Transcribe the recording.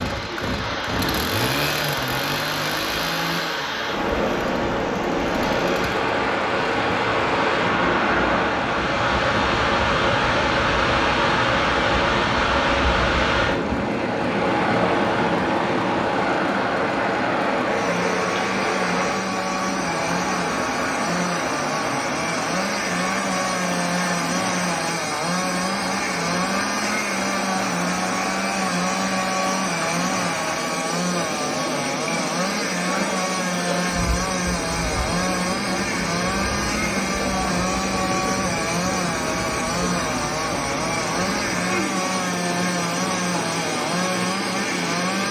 (no speech)